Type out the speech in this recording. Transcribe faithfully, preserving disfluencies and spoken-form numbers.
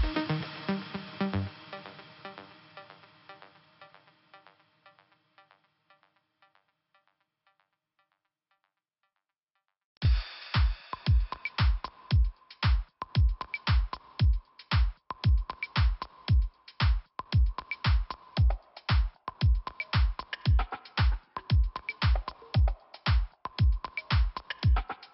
(no speech)